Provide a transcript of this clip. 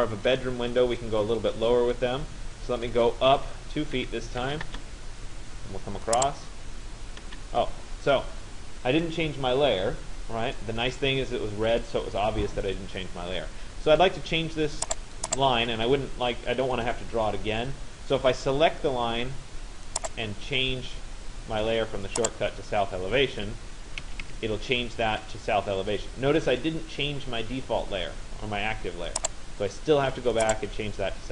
of a bedroom window, we can go a little bit lower with them. So let me go up 2 feet this time, and we'll come across. Oh, so I didn't change my layer, right? The nice thing is it was red, so it was obvious that I didn't change my layer. So I'd like to change this line, and I don't want to have to draw it again. So if I select the line and change my layer from the shortcut to south elevation, it'll change that to south elevation. Notice I didn't change my default layer or my active layer. So I still have to go back and change that to